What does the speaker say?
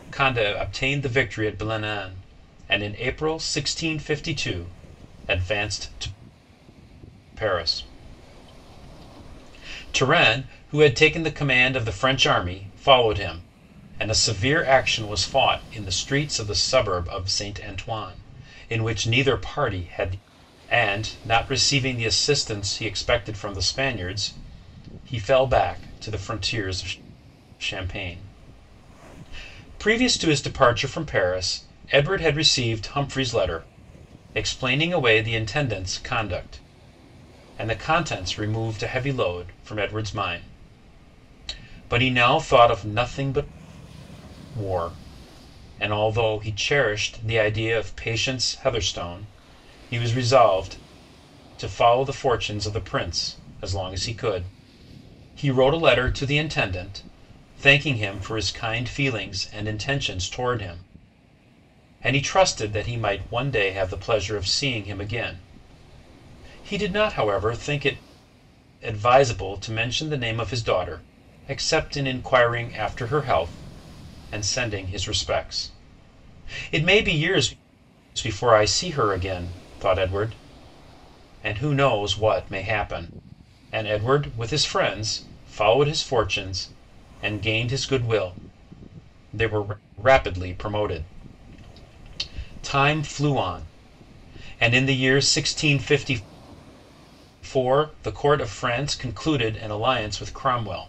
Conde obtained the victory at Blenheim, and in April 1652 advanced to Paris. Turenne, who had taken the command of the French army, followed him, and a severe action was fought in the streets of the suburb of Saint Antoine, in which neither party had, and, not receiving the assistance he expected from the Spaniards, he fell back to the frontiers of Champagne. Previous to his departure from Paris, Edward had received Humphrey's letter, explaining away the intendant's conduct, and the contents removed a heavy load from Edward's mind. But he now thought of nothing but war, and although he cherished the idea of Patience Heatherstone, he was resolved to follow the fortunes of the prince as long as he could. He wrote a letter to the intendant, thanking him for his kind feelings and intentions toward him, and he trusted that he might one day have the pleasure of seeing him again. He did not, however, think it advisable to mention the name of his daughter, except in inquiring after her health and sending his respects. "It may be years before I see her again," thought Edward, "and who knows what may happen?" And Edward, with his friends, followed his fortunes and gained his goodwill. They were rapidly promoted. Time flew on, and in the year 1654 the court of France concluded an alliance with Cromwell.